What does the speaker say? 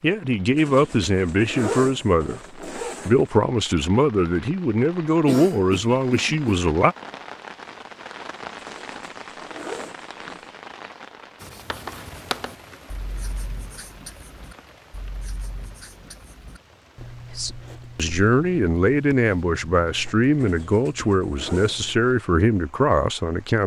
Yet he gave up his ambition for his mother. Bill promised his mother that he would never go to war as long as she was alive. His journey and laid in ambush by a stream in a gulch where it was necessary for him to cross on account